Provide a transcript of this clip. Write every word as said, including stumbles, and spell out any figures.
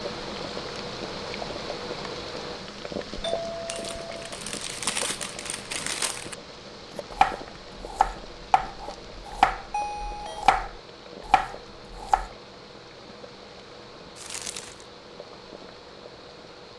(no speech)